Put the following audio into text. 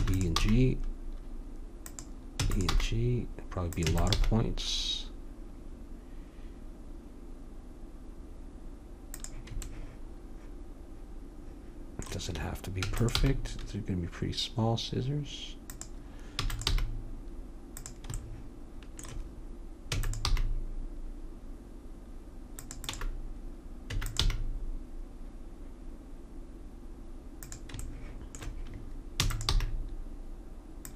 E and G. E and G. Probably be a lot of points. It doesn't have to be perfect. They're going to be pretty small scissors.